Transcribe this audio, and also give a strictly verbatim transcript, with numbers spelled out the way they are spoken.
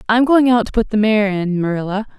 I'm going out to put the mare in, Marilla.